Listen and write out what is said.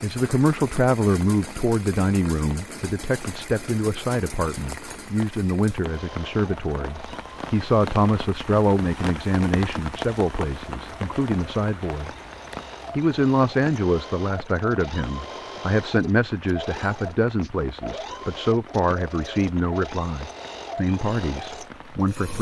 As the commercial traveler moved toward the dining room, the detective stepped into a side apartment, used in the winter as a conservatory. He saw Thomas Ostrello make an examination of several places, including the sideboard. He was in Los Angeles the last I heard of him. I have sent messages to half a dozen places, but so far have received no reply. Same parties. One for